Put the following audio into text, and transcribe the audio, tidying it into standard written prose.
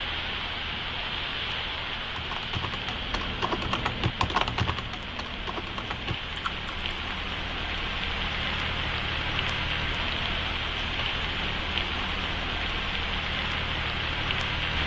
(no speech)